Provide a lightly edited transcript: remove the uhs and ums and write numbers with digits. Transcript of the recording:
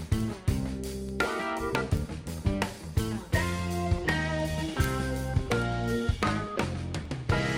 (no speech)